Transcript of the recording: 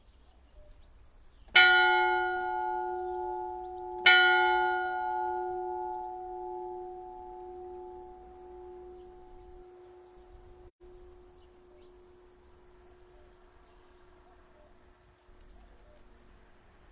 (no speech)